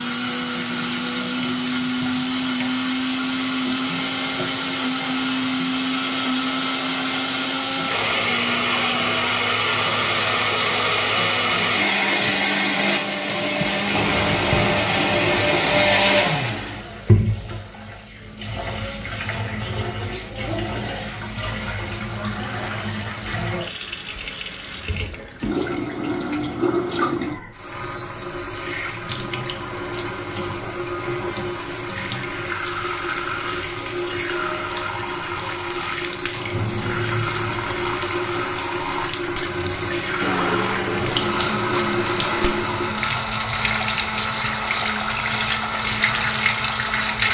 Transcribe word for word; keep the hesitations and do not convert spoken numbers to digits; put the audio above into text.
(no speech)